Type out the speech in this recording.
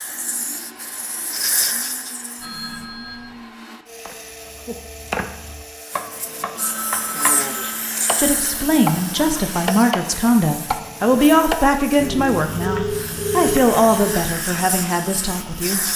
Should explain and justify Margaret's conduct. I will be off back again to my work now. I feel all the better for having had this talk with you.